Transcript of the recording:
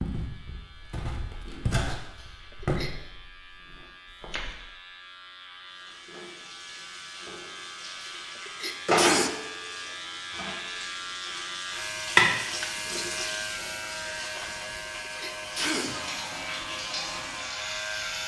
(no speech)